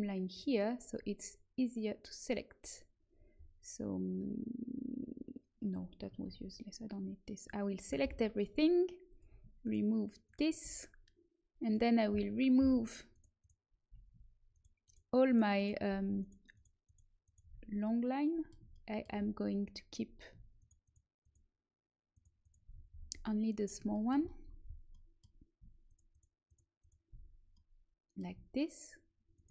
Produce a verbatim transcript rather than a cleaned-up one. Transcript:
line here, so it's easier to select. So um, no, that was useless. I don't need this. I will select everything, remove this, and then I will remove all my um, long line. I am going to keep only the small one, like this.